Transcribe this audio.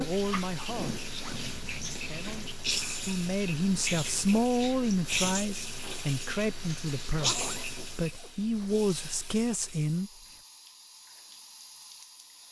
all my heart. Heaven, who made himself small in the size and crept into the pearl, but he was scarce in